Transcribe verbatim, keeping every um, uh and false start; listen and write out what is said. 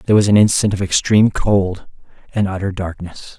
There was an instant of extreme cold and utter darkness.